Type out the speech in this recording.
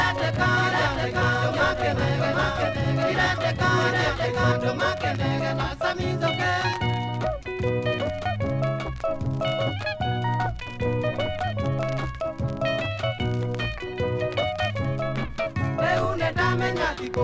(no speech)